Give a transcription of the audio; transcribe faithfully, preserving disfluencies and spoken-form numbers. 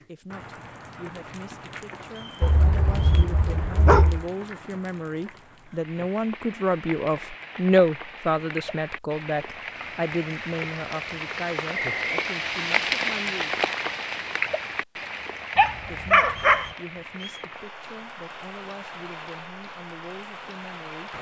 If not, you have missed the picture that otherwise would have been hung on the walls of your memory that no one could rob you of. No, Father De Smet called back. I didn't name her after the Kaiser. I think she must have my news. If not, you have missed the picture that otherwise would have been hung on the walls of your memory